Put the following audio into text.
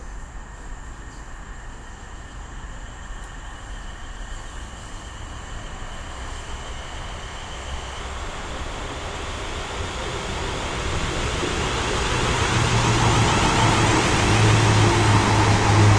(no speech)